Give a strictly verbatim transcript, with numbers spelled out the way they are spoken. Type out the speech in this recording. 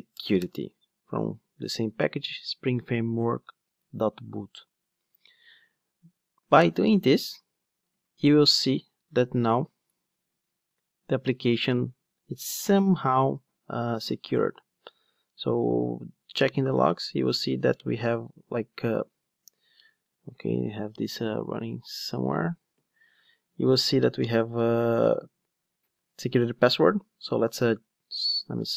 security from the same package, Spring Framework dot boot. By doing this, you will see that now the application is somehow uh, secured. So checking the logs, you will see that we have like uh, okay, we have this uh, running somewhere. You will see that we have a security password. So let's uh, let me